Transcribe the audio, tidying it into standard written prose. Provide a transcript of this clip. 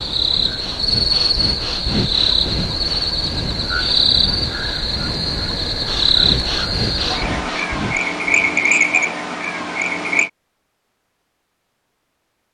(no speech)